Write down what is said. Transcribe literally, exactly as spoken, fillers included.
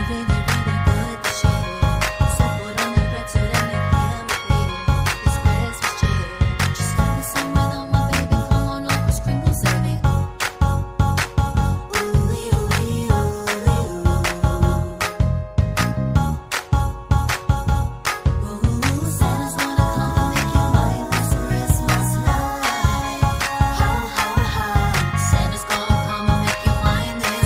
(no speech)